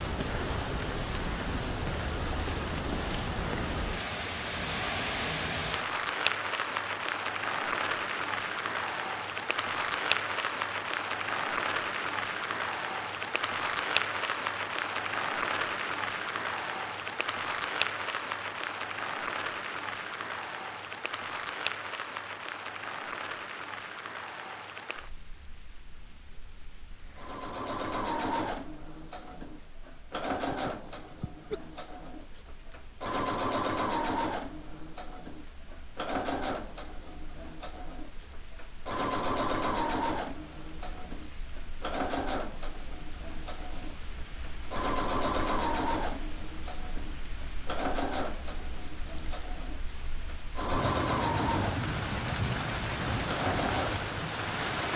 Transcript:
(no speech)